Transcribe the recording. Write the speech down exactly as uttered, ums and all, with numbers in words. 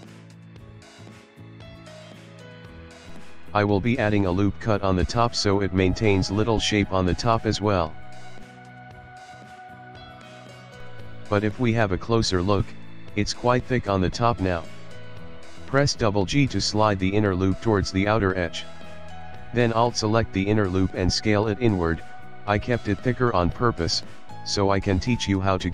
I will be adding a loop cut on the top so it maintains little shape on the top as well. But if we have a closer look, it's quite thick on the top now. Press double G to slide the inner loop towards the outer edge. Then Alt select the inner loop and scale it inward. I kept it thicker on purpose, so I can teach you how to